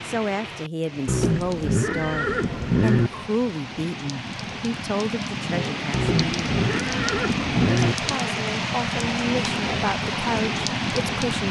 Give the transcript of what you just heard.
So after he had been slowly starved and cruelly beaten, he told of the treasure castle. There's a castle off a mission about the carriage, its cushion,